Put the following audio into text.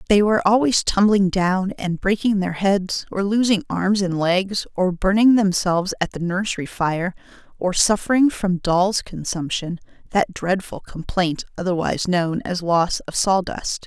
They were always tumbling down and breaking their heads, or losing arms and legs, or burning themselves at the nursery fire, or suffering from doll's consumption, that dreadful complaint otherwise known as loss of sawdust.